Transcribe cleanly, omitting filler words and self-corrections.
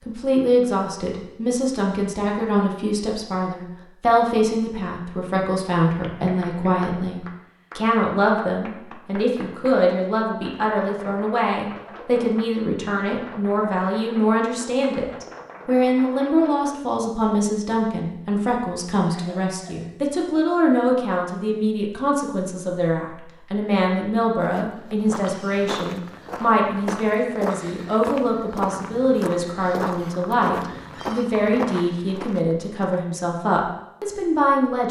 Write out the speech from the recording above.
Completely exhausted, Mrs. Duncan staggered on a few steps farther, fell facing the path where Freckles found her, and lay quietly. Cannot love them, and if you could, your love would be utterly thrown away. They could neither return it, nor value, nor understand it. Wherein the Limberlost falls upon Mrs. Duncan, and Freckles comes to the rescue. They took little or no account of the immediate consequences of their act, and a man like Milburgh, in his desperation, might, in his very frenzy, overlook the possibility of his crime coming to light, and the very deed he had committed to cover himself up. It's been buying legend